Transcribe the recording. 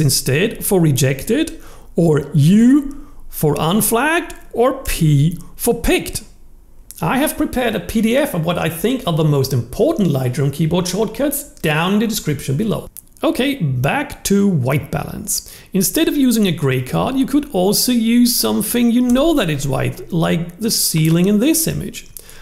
instead for rejected, or U for unflagged, or P for picked. I have prepared a PDF of what I think are the most important Lightroom keyboard shortcuts down in the description below. Okay, back to white balance. Instead of using a gray card, you could also use something you know that it's white, like the ceiling in this image.